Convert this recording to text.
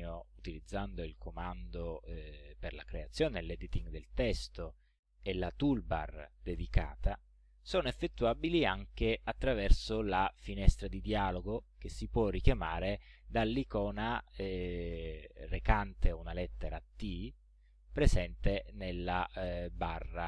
utilizzando il comando per la creazione e l'editing del testo e la toolbar dedicata, sono effettuabili anche attraverso la finestra di dialogo che si può richiamare dall'icona recante una lettera T presente nella barra